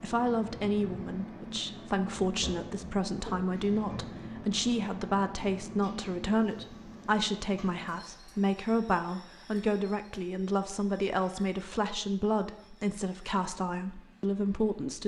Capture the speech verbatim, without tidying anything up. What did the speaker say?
If I loved any woman, which, thank fortune, at this present time I do not, and she had the bad taste not to return it, I should take my hat, make her a bow, and go directly and love somebody else made of flesh and blood, instead of cast iron. Of importance to